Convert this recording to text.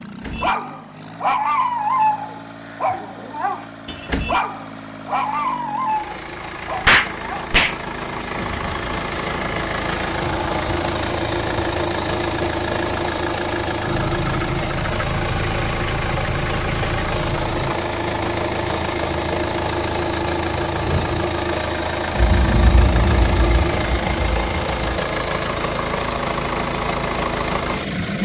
(no speech)